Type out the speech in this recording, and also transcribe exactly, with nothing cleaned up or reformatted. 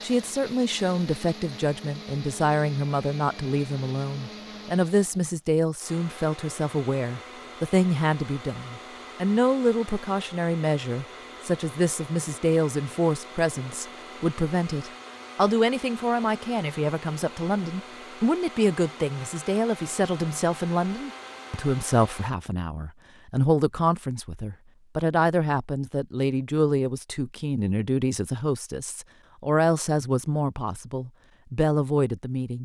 She had certainly shown defective judgment in desiring her mother not to leave them alone, and of this Missus Dale soon felt herself aware. The thing had to be done, and no little precautionary measure, such as this of Missus Dale's enforced presence, would prevent it. "I'll do anything for him I can if he ever comes up to London. Wouldn't it be a good thing, Missus Dale, if he settled himself in London?" To himself for half an hour, and hold a conference with her. But it either happened that Lady Julia was too keen in her duties as a hostess, or else, as was more possible, Belle avoided the meeting.